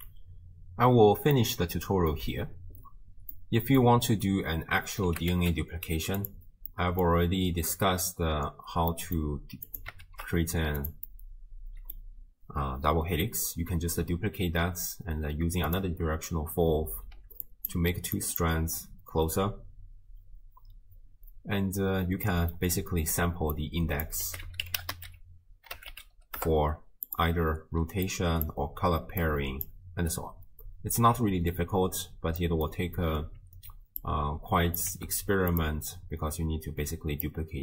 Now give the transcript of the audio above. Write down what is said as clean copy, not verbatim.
I will finish the tutorial here. If you want to do an actual DNA duplication, I've already discussed how to create an double helix. You can just duplicate that and using another directional fold to make 2 strands closer. And you can basically sample the index for either rotation or color pairing and so on. It's not really difficult, but it will take quite experiment because you need to basically duplicate